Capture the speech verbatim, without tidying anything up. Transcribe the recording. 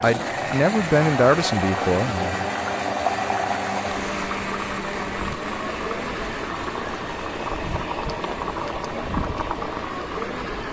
I'd never been in Darvison before.